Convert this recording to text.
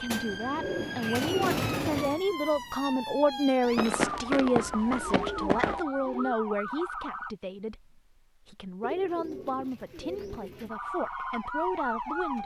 can do that. And when you want to send any little common, ordinary, mysterious message to let the world know where he's captivated, he can write it on the bottom of a tin plate with a fork and throw it out of the window.